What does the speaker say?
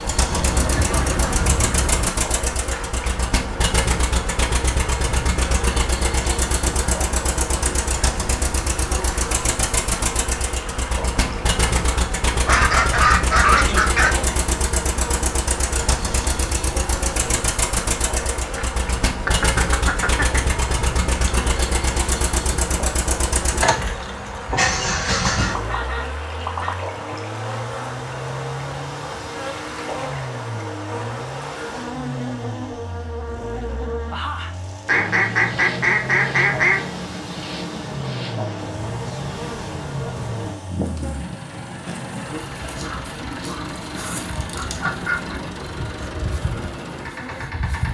(no speech)